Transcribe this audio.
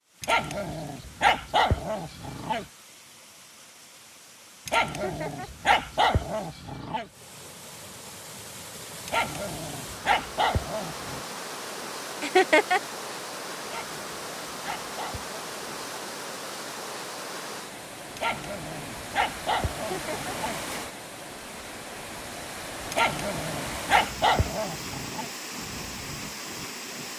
(no speech)